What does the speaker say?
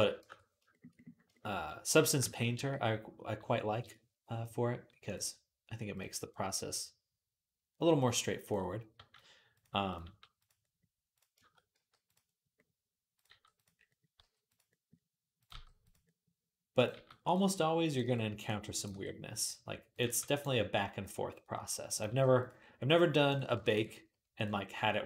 But Substance Painter I quite like for it, because I think it makes the process a little more straightforward. But almost always you're going to encounter some weirdness. Like, it's definitely a back and forth process. I've never done a bake and like had it